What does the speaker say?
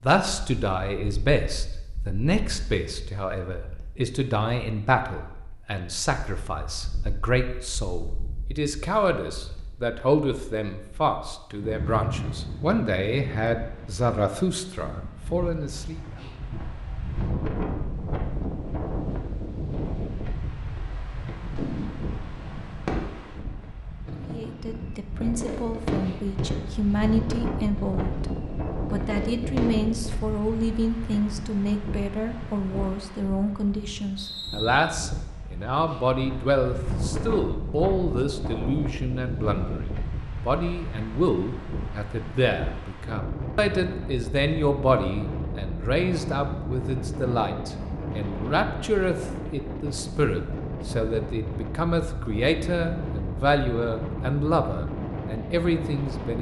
Thus to die is best. The next best, however, is to die in battle and sacrifice a great soul. It is cowardice that holdeth them fast to their branches. One day had Zarathustra fallen asleep. Created the principle from which humanity evolved, but that it remains for all living things to make better or worse their own conditions. Alas, in our body dwelleth still all this delusion and blundering. Body and will hath it there become. Delighted is then your body, and raised up with its delight, enraptureth it the spirit, so that it becometh creator and valuer and lover, and everything's beneath.